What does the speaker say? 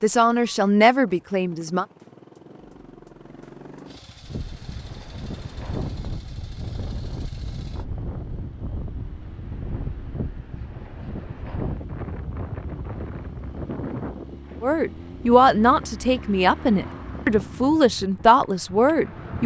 This honor shall never be claimed as mine. Word, you ought not to take me up in it. A foolish and thoughtless word.